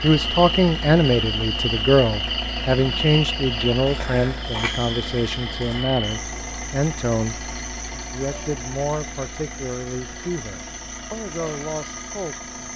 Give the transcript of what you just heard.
He was talking animatedly to the girl, having changed the general trend of the conversation to a manner and tone directed more particularly to her. Long ago lost hope